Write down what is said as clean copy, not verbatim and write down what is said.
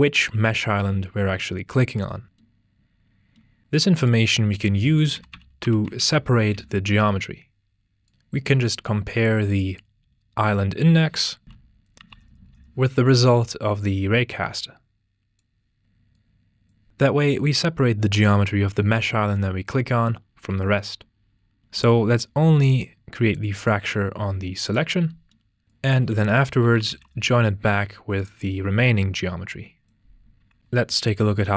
which mesh island we're actually clicking on. This information we can use to separate the geometry. We can just compare the island index with the result of the raycaster. That way we separate the geometry of the mesh island that we click on from the rest. So let's only create the fracture on the selection, and then afterwards join it back with the remaining geometry. Let's take a look at how